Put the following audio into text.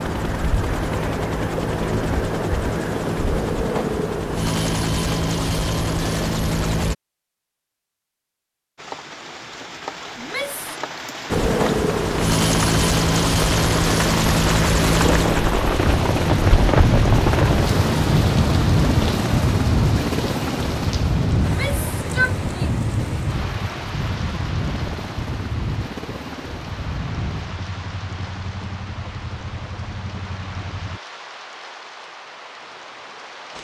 (no speech)